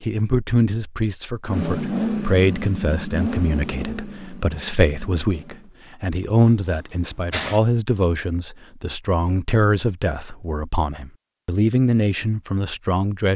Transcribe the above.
He importuned his priests for comfort, prayed, confessed, and communicated, but his faith was weak, and he owned that, in spite of all his devotions, the strong terrors of death were upon him. Relieving the nation from the strong dread